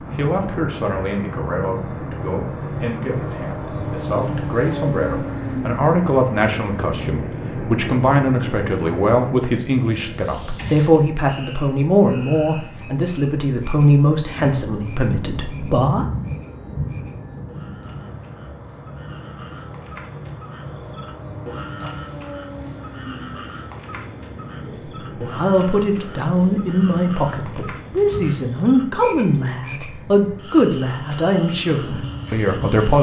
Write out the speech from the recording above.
He left her suddenly in the corredor to go and give his hand, a soft grey sombrero, an article of national costume, which combined unexpectedly well with his English get up. Therefore he patted the pony more and more, and this liberty the pony most handsomely permitted. Bah? I'll put it down in my pocketbook. This is an uncommon lad. A good lad, I'm sure. Here, other